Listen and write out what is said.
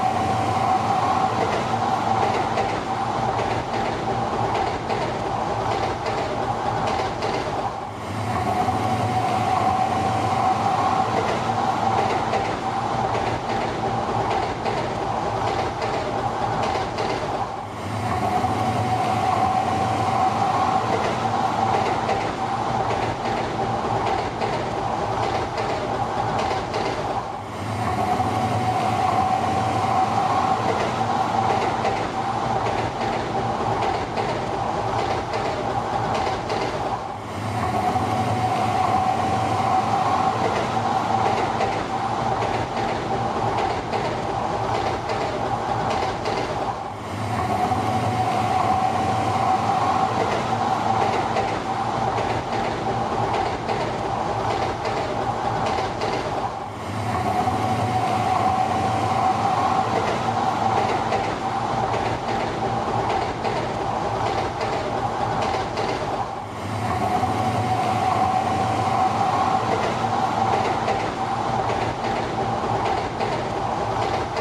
(no speech)